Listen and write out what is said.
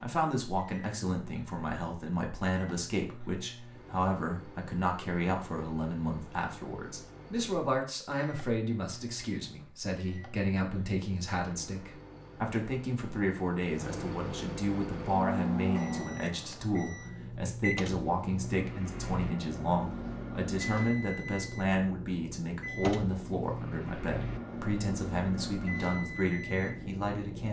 I found this walk an excellent thing for my health and my plan of escape, which, however, I could not carry out for 11 months afterwards. "Miss Robarts, I am afraid you must excuse me," said he, getting up and taking his hat and stick. After thinking for 3 or 4 days as to what I should do with the bar I had made into an edged tool, as thick as a walking stick and 20 inches long, I determined that the best plan would be to make a hole in the floor under my bed. In pretense of having the sweeping done with greater care, he lighted a candle.